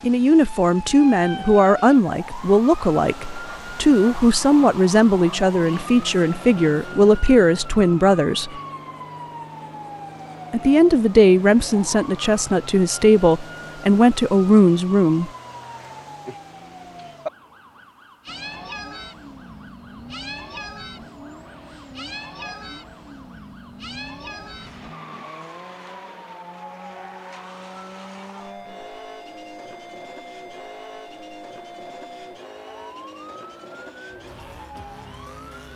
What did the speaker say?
In a uniform, two men who are unlike will look alike. Two who somewhat resemble each other in feature and figure will appear as twin brothers. At the end of the day, Remsen sent the chestnut to his stable and went to Orun's room.